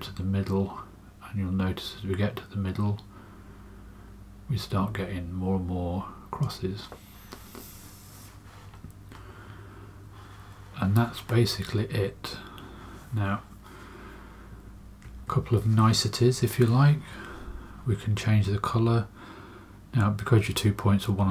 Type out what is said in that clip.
to the middle, and you'll notice as we get to the middle we start getting more and more crosses. And that's basically it. Now, a couple of niceties if you like. We can change the colour. Now, because your 2 points are one